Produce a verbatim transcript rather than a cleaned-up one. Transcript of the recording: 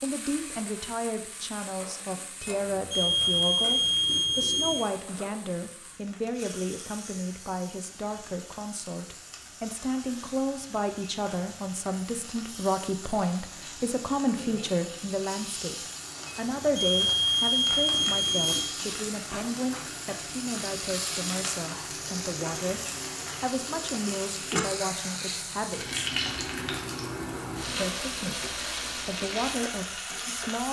In the deep and retired channels of Tierra del Fuego, the snow-white gander, invariably accompanied by his darker consort, and standing close by each other on some distant rocky point, is a common feature in the landscape. Another day, having placed myself between a penguin, Eptinodicus demersa, and the water, I was much amused by watching its habits. The technique of the water of small